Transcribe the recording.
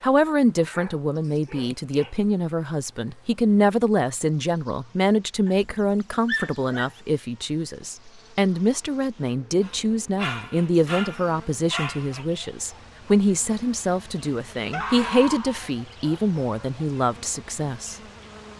However indifferent a woman may be to the opinion of her husband, he can nevertheless, in general, manage to make her uncomfortable enough if he chooses. And Mr. Redmayne did choose now, in the event of her opposition to his wishes. When he set himself to do a thing, he hated defeat even more than he loved success.